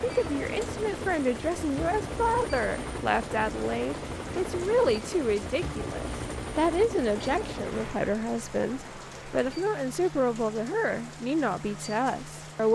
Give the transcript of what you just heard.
Think of your intimate friend addressing you as father, laughed Adelaide. It's really too ridiculous. That is an objection, replied her husband, but if not insuperable to her, need not be to us.